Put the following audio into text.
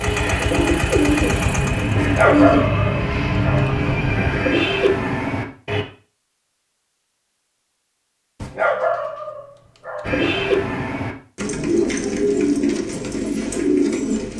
(no speech)